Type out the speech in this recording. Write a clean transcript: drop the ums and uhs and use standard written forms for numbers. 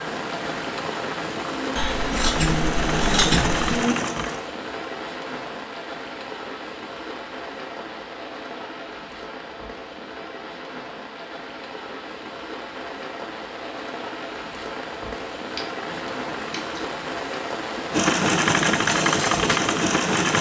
(no speech)